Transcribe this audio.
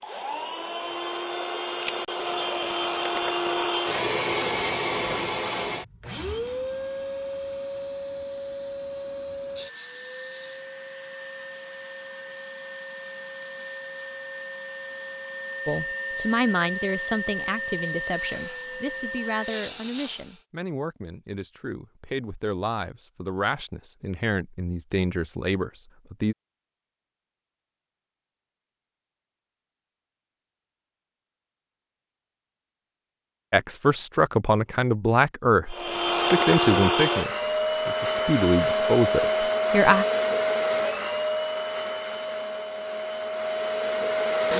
To my mind, there is something active in deception. This would be rather an omission. Many workmen, it is true, paid with their lives for the rashness inherent in these dangerous labors. But these X first struck upon a kind of black earth, 6 inches in thickness, which was speedily disposed of. Your eye.